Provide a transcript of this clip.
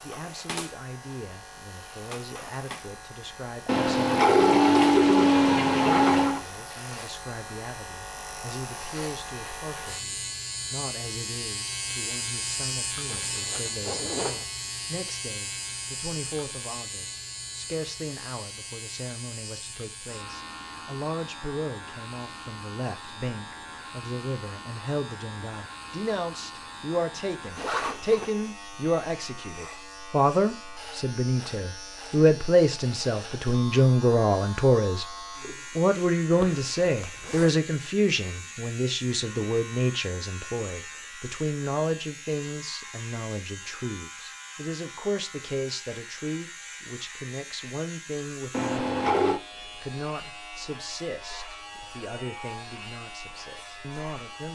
The absolute idea, therefore, is adequate to describe describe reality as it appears to a partial view, not as it is to one who simultaneously surveys the world. Next day, the 24th of August, scarcely an hour before the ceremony was to take place, a large pirogue came off from the left bank of the river and hailed the Jangada. Denounced, you are taken. Taken, you are executed. Father, said Benito, who had placed himself between Joam Garral and Torres, what were you going to say? There is a confusion, when this use of the word nature is employed, between knowledge of things and knowledge of truths. It is of course the case that a truth which connects one thing with another could not subsist if the other thing did not subsist. Not a